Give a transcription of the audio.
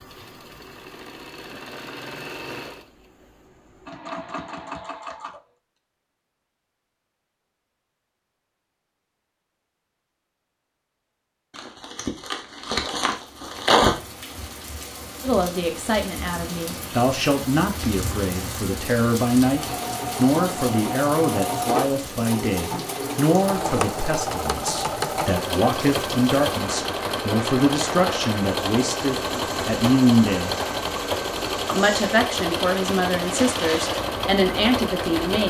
Little of the excitement out of me. Thou shalt not be afraid for the terror by night, nor for the arrow that flieth by day, nor for the pestilence that walketh in darkness, nor for the destruction that wasteth at noonday. Much affection for his mother and sisters, and an antipathy made